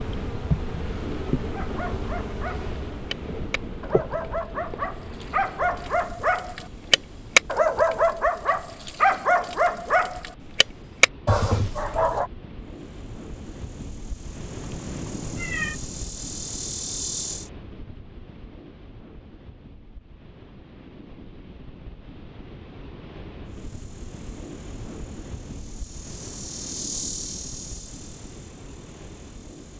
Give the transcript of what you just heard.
(no speech)